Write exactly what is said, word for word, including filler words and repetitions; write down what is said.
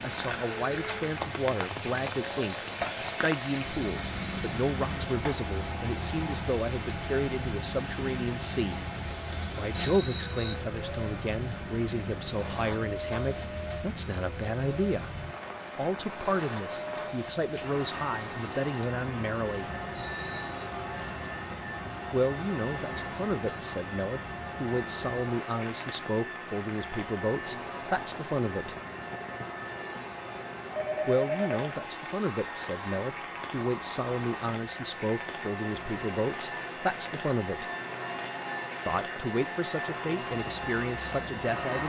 I saw a wide expanse of water, black as ink, Stygian pool, but no rocks were visible, and it seemed as though I had been carried into a subterranean sea. "By Jove!" exclaimed Featherstone again, raising himself higher in his hammock. "That's not a bad idea." All took part in this. The excitement rose high, and the betting went on merrily. "Well, you know, that's the fun of it," said Melek, who went solemnly on as he spoke, folding his paper boats. "That's the fun of it." "Well, you know, that's the fun of it," said Melek, who went solemnly on as he spoke, folding his paper boats. "That's the fun of it." Thought to wait for such a fate and experience such a death agony